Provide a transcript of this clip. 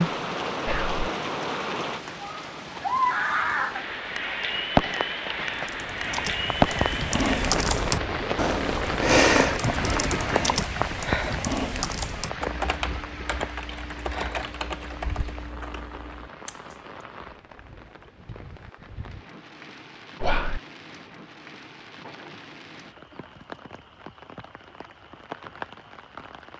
(no speech)